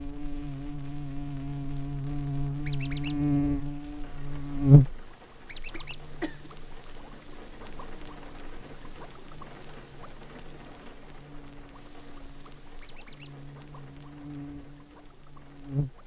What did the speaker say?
(no speech)